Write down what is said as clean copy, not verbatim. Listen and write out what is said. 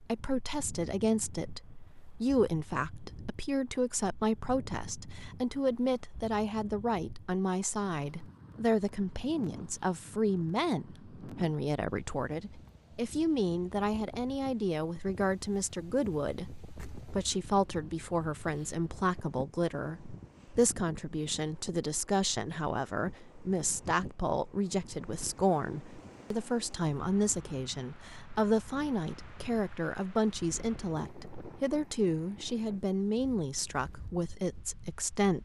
I protested against it. You, in fact, appeared to accept my protest and to admit that I had the right on my side. They're the companions of free men, Henrietta retorted. If you mean that I had any idea with regard to Mr. Goodwood. But she faltered before her friend's implacable glitter. This contribution to the discussion, however, Miss Stackpole rejected with scorn, for the first time on this occasion, of the finite character of Bunchy's intellect. Hitherto she had been mainly struck with its extent.